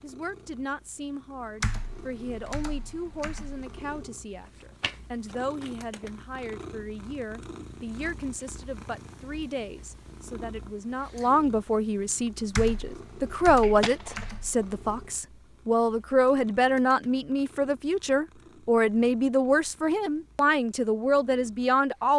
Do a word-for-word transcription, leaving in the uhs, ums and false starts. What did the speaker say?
His work did not seem hard, for he had only two horses and a cow to see after, and though he had been hired for a year, the year consisted of but three days, so that it was not long before he received his wages. "The crow, was it?" said the fox. "Well, the crow had better not meet me for the future, or it may be the worse for him, flying to the world that is beyond all